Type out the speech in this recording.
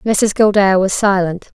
Mrs. Gildea was silent.